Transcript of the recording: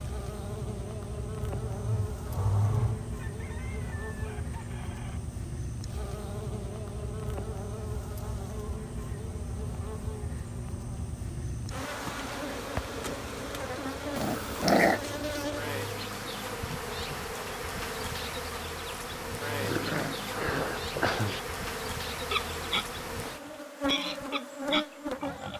(no speech)